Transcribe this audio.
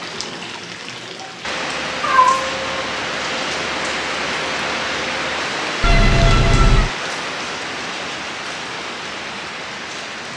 (no speech)